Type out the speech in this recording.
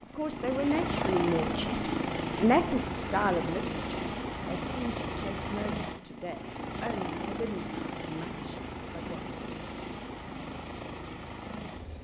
Of course, they were naturally nurtured. Macbeth's style of literature had seemed to take notice today. Only they didn't write much, but what?